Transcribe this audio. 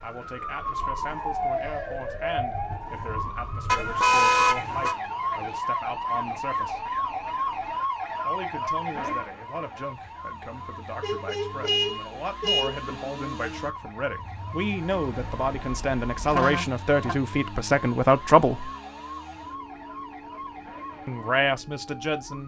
I will take atmosphere samples to an airport, and if there is an atmosphere which supports the whole flight, I will step out on the surface. All he could tell me was that a lot of junk had come for the doctor by express, and that a lot more had been hauled in by truck from Reading. We know that the body can stand an acceleration of 32 feet per second without trouble. Ras, Mr. Judson.